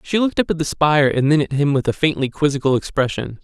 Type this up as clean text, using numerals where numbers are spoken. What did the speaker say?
She looked up at the spire and then at him with a faintly quizzical expression.